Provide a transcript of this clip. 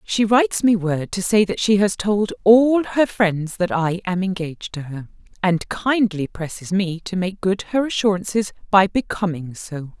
She writes me word to say that she has told all her friends that I am engaged to her, and kindly presses me to make good her assurances by becoming so.